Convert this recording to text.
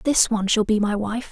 This one shall be my wife.